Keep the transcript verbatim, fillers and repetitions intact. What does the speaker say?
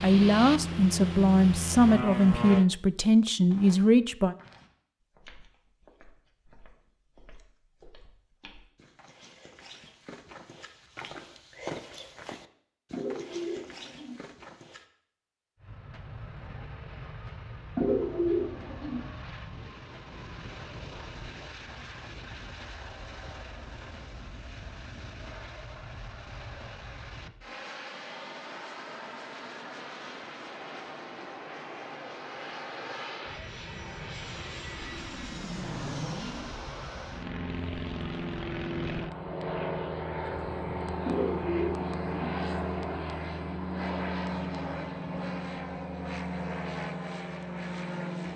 A last and sublime summit of impudence pretension is reached by